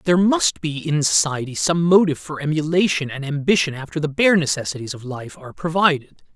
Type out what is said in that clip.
There must be in society some motive for emulation and ambition after the bare necessities of life are provided.